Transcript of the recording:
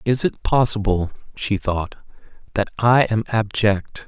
Is it possible, she thought, that I am abject,